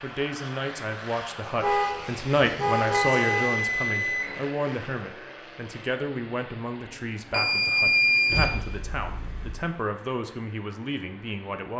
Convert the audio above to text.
For days and nights I have watched the hut, and tonight, when I saw your villains coming, I warned the hermit, and together we went among the trees back of the hut. What happened to the town? The temper of those whom he was leaving being what it was.